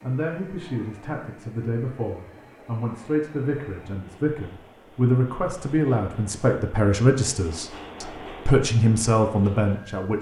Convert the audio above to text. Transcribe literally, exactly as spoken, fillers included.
And there he pursued his tactics of the day before, and went straight to the vicarage and its vicar, with a request to be allowed to inspect the parish registers, perching himself on the bench at which